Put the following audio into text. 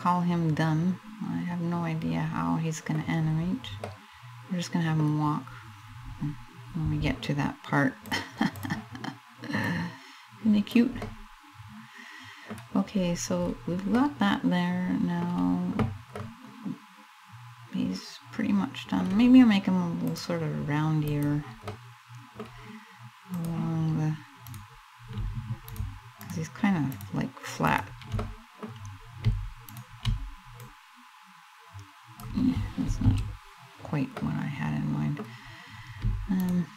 call him done. I have no idea how he's going to animate. We're just going to have him walk when we get to that part. Isn't it cute? Okay, so we've got that there. Now he's pretty much done. Maybe I'll make him a little sort of round ear along the, because he's kind of like flat. Yeah, that's not quite what I had in mind.